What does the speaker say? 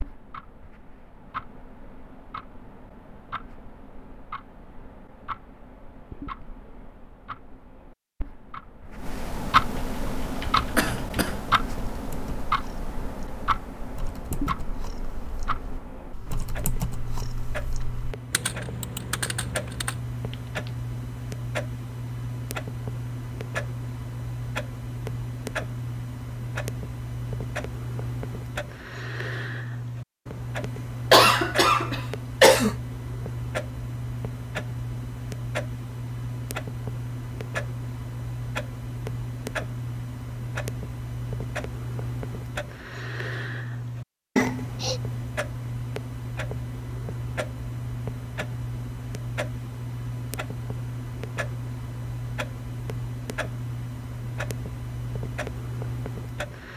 (no speech)